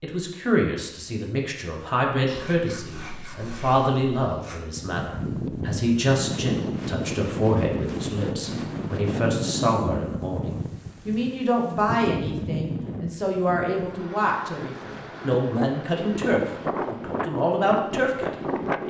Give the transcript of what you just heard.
It was curious to see the mixture of high bred courtesy and fatherly love in his manner, as he just gently touched her forehead with his lips, when he first saw her in the morning. "You mean you don't buy anything, and so you are able to watch everything?" "No, ran cutting turf. I told him all about turf cutting.